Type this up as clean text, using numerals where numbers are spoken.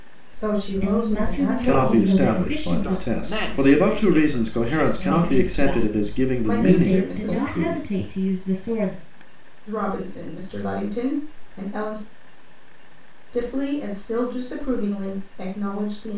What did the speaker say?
cannot be established by this test. For the above two reasons, coherence cannot be accepted as giving the meaning. Do not hesitate to use the sword. Robinson, Mr. Luddington, and Ellen stiffly and still disapprovingly acknowledged the